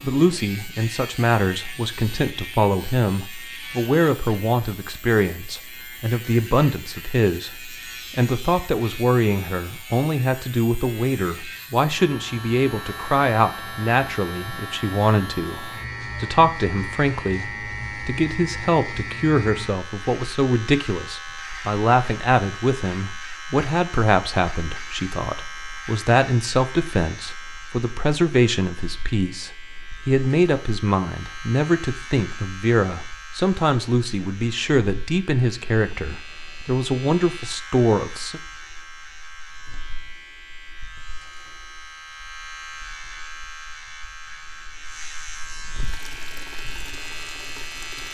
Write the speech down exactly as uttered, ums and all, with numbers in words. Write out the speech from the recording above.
But Lucy, in such matters, was content to follow him, aware of her want of experience, and of the abundance of his. And the thought that was worrying her only had to do with a waiter. Why shouldn't she be able to cry out naturally if she wanted to, to talk to him frankly, to get his help to cure herself of what was so ridiculous by laughing at it with him? What had perhaps happened, she thought, was that in self-defense, for the preservation of his peace, he had made up his mind never to think of Vera. Sometimes Lucy would be sure that deep in his character there was a wonderful store of